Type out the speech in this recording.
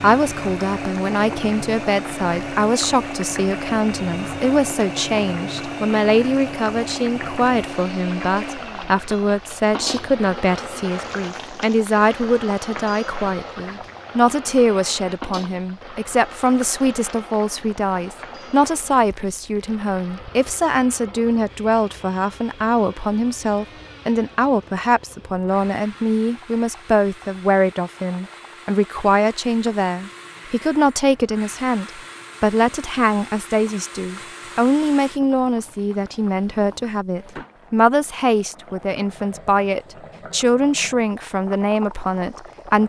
I was called up, and when I came to her bedside, I was shocked to see her countenance. It was so changed. When my lady recovered, she inquired for him, but afterwards said she could not bear to see his grief, and desired we would let her die quietly. Not a tear was shed upon him, except from the sweetest of all sweet eyes. Not a sigh pursued him home. If Sir Ensor Doone had dwelt for half an hour upon himself, and an hour perhaps upon Lorna and me, we must both have wearied of him, and require change of air. He could not take it in his hand, but let it hang as daisies do, only making Lorna see that he meant her to have it. Mothers haste with their infants by it, children shrink from the name upon it, and